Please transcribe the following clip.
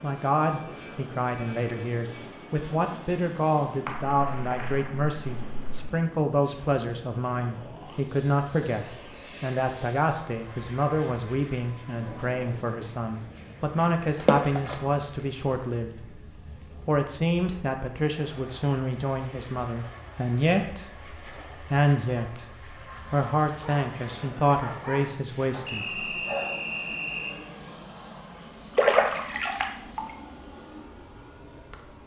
"My God," he cried in later years, "with what bitter gall didst Thou in Thy great mercy sprinkle those pleasures of mine!" He could not forget. And at Tagaste his mother was weeping and praying for her son. But Monica's happiness was to be short lived, for it seemed that Patricius would soon rejoin his mother. And yet, her heart sank as she thought of Grace's wasting.